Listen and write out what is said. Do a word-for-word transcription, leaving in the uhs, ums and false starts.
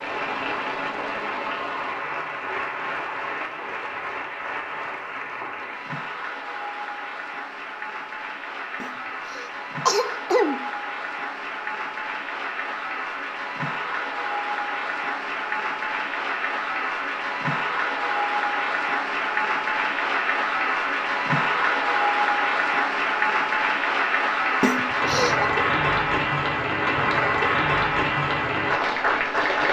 (no speech)